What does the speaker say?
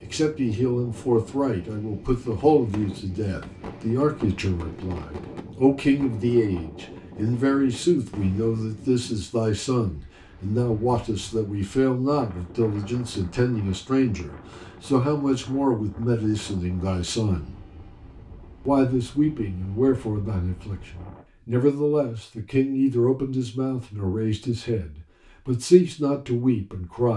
Except ye heal him forthright, I will put the whole of you to death. The architecture replied, O king of the age, in very sooth we know that this is thy son, and thou wottest that we fail not with diligence in tending a stranger, so how much more with medicining thy son? Why this weeping, and wherefore thine affliction? Nevertheless, the king neither opened his mouth nor raised his head, but ceased not to weep and cry.